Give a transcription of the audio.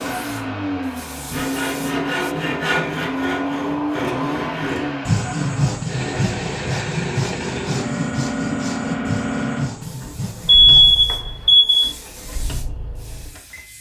(no speech)